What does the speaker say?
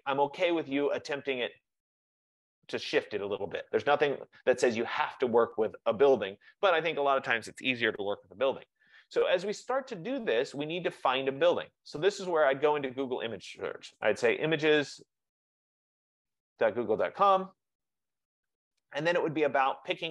I'm okay with you attempting it to shift it a little bit. There's nothing that says you have to work with a building, but I think a lot of times it's easier to work with a building. So as we start to do this, we need to find a building. So this is where I'd go into Google image search. I'd say images.google.com, and then it would be about picking